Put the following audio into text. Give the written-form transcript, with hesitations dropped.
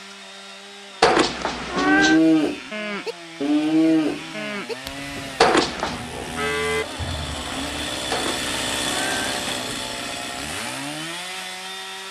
(no speech)